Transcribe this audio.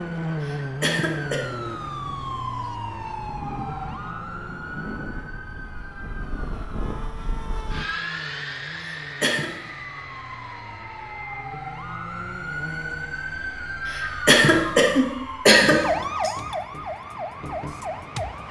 (no speech)